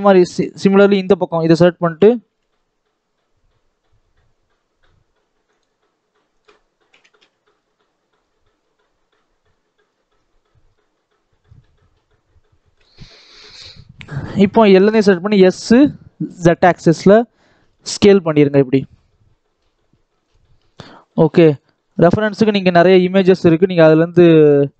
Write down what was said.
மாதிரி சிமிலர்லி இந்த பக்கம் இதை செலக்ட் பண்ணிட்டு இப்போ எல்லாத்தையும் செலக்ட் பண்ணி எஸ் Z ஆக்சிஸில் ஸ்கேல் பண்ணிடுங்க இப்படி. ஓகே, ரெஃபரன்ஸுக்கு நீங்கள் நிறைய இமேஜஸ் இருக்குது, நீங்கள் அதுலேருந்து